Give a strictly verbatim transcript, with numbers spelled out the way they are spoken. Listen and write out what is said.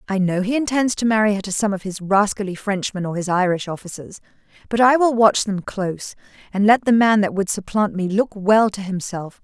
I know he intends to marry her to some of his rascally Frenchmen or his Irish officers, but I will watch them close, and let the man that would supplant me look well to himself,